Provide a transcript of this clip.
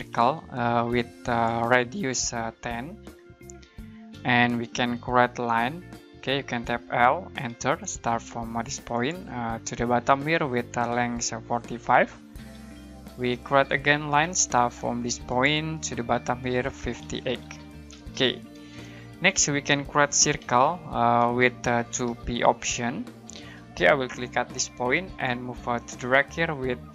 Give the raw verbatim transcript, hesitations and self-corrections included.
uh, with uh, radius uh, ten, and we can create line. Okay, you can tap L, enter, start from this point uh, to the bottom here with a length of forty-five. We create again line, start from this point to the bottom here, fifty-eight. Okay, next we can create circle uh, with uh, two P option. Okay, I will click at this point and move uh, to the right here with